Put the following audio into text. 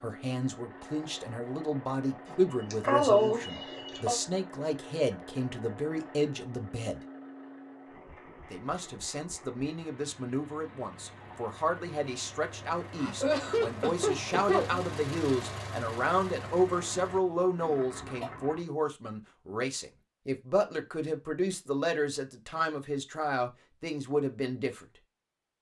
Her hands were clenched and her little body quivered with resolution. The snake-like head came to the very edge of the bed. They must have sensed the meaning of this maneuver at once, for hardly had he stretched out east when voices shouted out of the hills, and around and over several low knolls came 40 horsemen racing. If Butler could have produced the letters at the time of his trial, things would have been different.